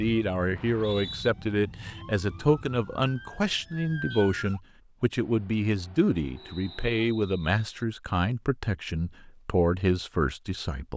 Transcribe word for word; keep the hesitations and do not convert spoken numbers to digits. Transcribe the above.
Indeed, our hero accepted it as a token of unquestioning devotion, which it would be his duty to repay with a master's kind protection toward his first disciple.